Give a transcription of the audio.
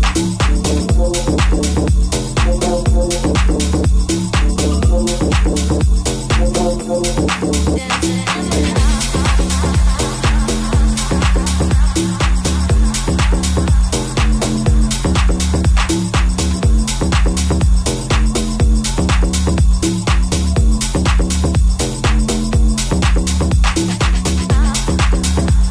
(no speech)